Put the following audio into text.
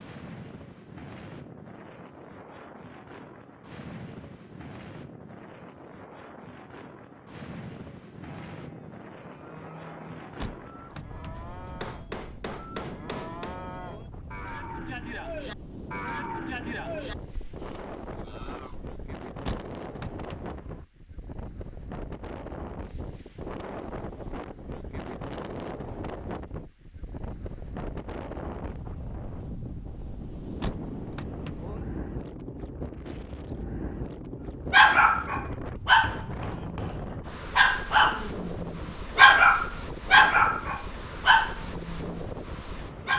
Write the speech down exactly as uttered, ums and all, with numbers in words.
(no speech)